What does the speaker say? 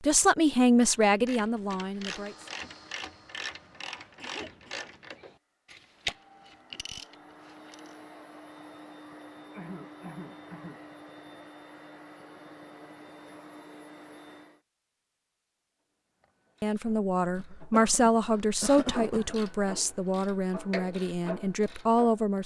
Just let me hang Miss Raggedy on the line in the bright... Anne from the water. Marcella hugged her so tightly to her breast the water ran from Raggedy Ann and dripped all over Marcella.